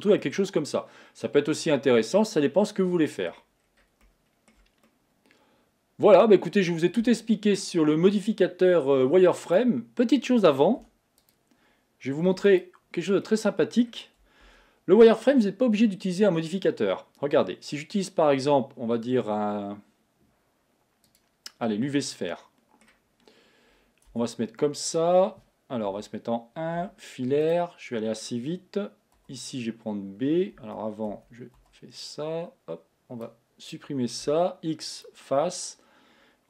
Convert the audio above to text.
Tout à quelque chose comme ça. Ça peut être aussi intéressant, ça dépend ce que vous voulez faire. Voilà, bah écoutez, je vous ai tout expliqué sur le modificateur wireframe. Petite chose avant, je vais vous montrer quelque chose de très sympathique. Le wireframe, vous n'êtes pas obligé d'utiliser un modificateur. Regardez, si j'utilise par exemple, on va dire l'UV sphère. On va se mettre comme ça. Alors, on va se mettre en 1, filaire. Je vais aller assez vite. Ici, je vais prendre B. Alors, avant, je fais ça. Hop, on va supprimer ça. X, face.